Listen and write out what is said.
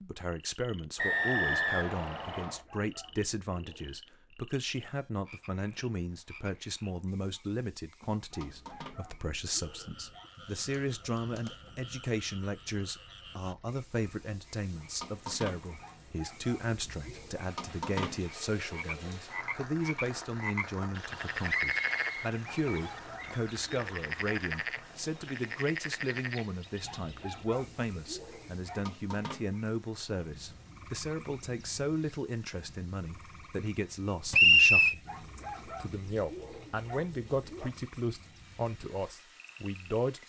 But our experiments were always carried on against great disadvantages because she had not the financial means to purchase more than the most limited quantities of the precious substance. The serious drama and education lectures are other favourite entertainments of the cerebral. He is too abstract to add to the gaiety of social gatherings, for these are based on the enjoyment of the concrete. Madame Curie, co-discoverer of radium, said to be the greatest living woman of this type, is world famous and has done humanity a noble service. The cerebral takes so little interest in money that he gets lost in the shuffle. To the mill, and when they got pretty close onto us, we dodged